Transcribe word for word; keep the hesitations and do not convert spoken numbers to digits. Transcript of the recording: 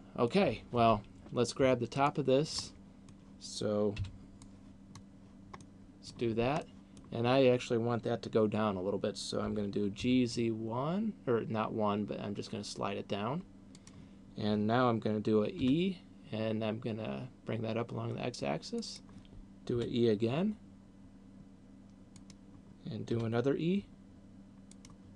Okay, well, let's grab the top of this. So let's do that. And I actually want that to go down a little bit, so I'm going to do G Z one, or not one, but I'm just going to slide it down. And now I'm going to do a E, and I'm going to bring that up along the x-axis. Do an E again, and do another E.